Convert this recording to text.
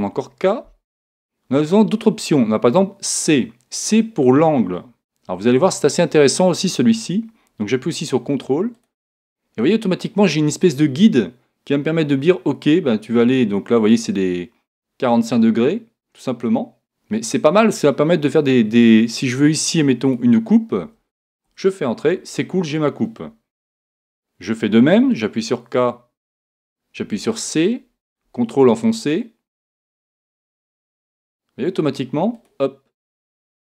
Encore K. On a besoin d'autres options. On a par exemple C. C pour l'angle. Alors vous allez voir, c'est assez intéressant aussi celui-ci. Donc j'appuie aussi sur CTRL. Et vous voyez, automatiquement, j'ai une espèce de guide qui va me permettre de dire, ok, ben, tu vas aller, donc là, vous voyez, c'est des 45 degrés, tout simplement. Mais c'est pas mal, ça va permettre de faire des... Si je veux ici, mettons, une coupe, je fais entrer, c'est cool, j'ai ma coupe. Je fais de même, j'appuie sur K, j'appuie sur C, CTRL enfoncé. Et automatiquement, hop,